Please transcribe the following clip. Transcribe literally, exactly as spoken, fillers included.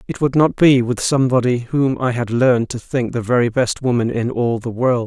It would not be with somebody whom I had learned to think the very best woman in all the world.